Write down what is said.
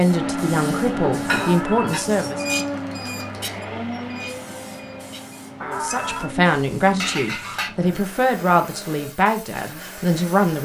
rendered to the young cripple the important service. With such profound ingratitude that he preferred rather to leave Baghdad than to run the